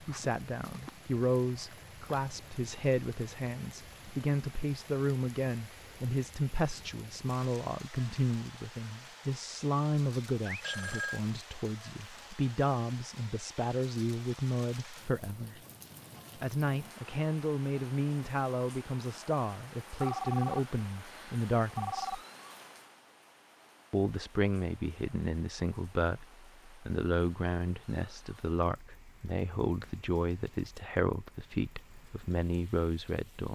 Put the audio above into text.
He sat down. He rose, clasped his head with his hands, began to pace the room again, and his tempestuous monologue continued within him. This slime of a good action performed towards you bedaubs and bespatters you with mud forever. At night, a candle made of mean tallow becomes a star if placed in an opening in the darkness. All the spring may be hidden in the single bird, and the low-ground nest of the lark may hold the joy that is to herald the feet of many rose-red dawns.